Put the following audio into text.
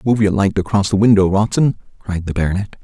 "Move your light across the window, Watson," cried the baronet.